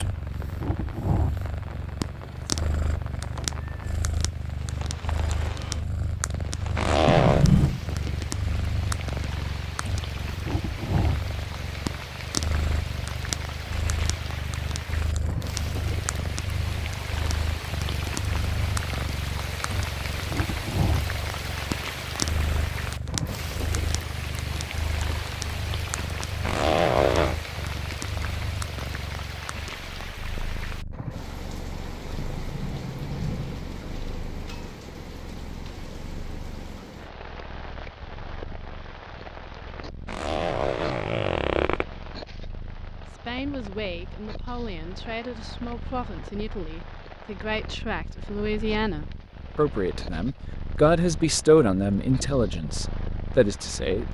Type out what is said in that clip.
Spain was weak and Napoleon traded a small province in Italy, the great tract of Louisiana. Appropriate to them, God has bestowed on them intelligence, that is to say,